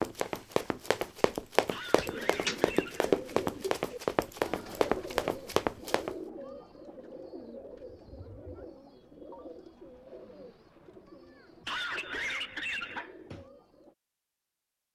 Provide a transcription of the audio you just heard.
(no speech)